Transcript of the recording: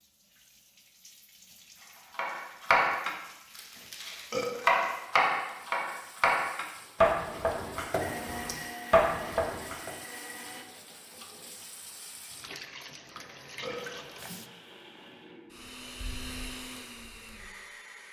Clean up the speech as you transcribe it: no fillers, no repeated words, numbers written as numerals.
(no speech)